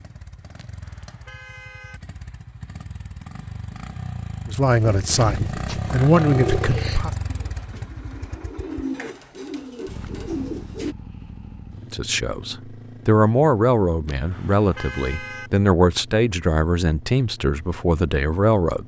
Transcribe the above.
It was lying on its side and wondering if it could possibly... It shows. There are more railroad men, relatively, than there were stage drivers and teamsters before the day of railroads.